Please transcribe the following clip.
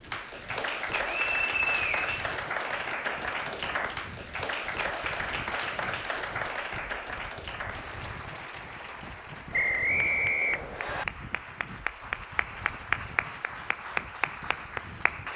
(no speech)